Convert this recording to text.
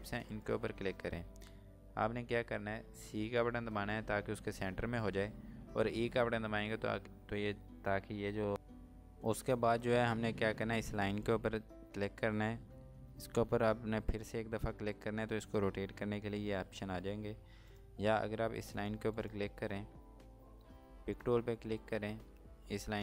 हैं, इनके ऊपर क्लिक करें। आपने क्या करना है, सी का बटन दबाना है ताकि उसके सेंटर में हो जाए, और ई का बटन दबाएंगे तो ये ताकि ये जो, उसके बाद जो है हमने क्या करना है, इस लाइन के ऊपर क्लिक करना है। इसके ऊपर आपने फिर से एक दफ़ा क्लिक करना है, तो इसको रोटेट करने के लिए ये ऑप्शन आ जाएंगे। या अगर आप इस लाइन के ऊपर क्लिक करें, पिक टूल पे क्लिक करें, इस लाइन